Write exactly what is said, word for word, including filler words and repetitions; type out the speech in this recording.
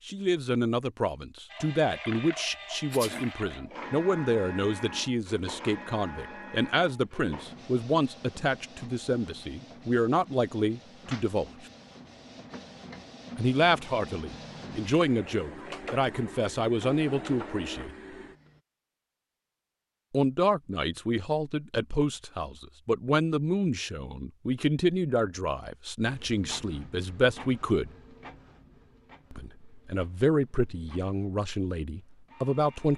She lives in another province to that in which she was imprisoned. No one there knows that she is an escaped convict, and as the prince was once attached to this embassy, we are not likely to divulge. And he laughed heartily, enjoying a joke that I confess I was unable to appreciate. On dark nights we halted at post houses, but when the moon shone, we continued our drive, snatching sleep as best we could. And a very pretty young Russian lady of about twenty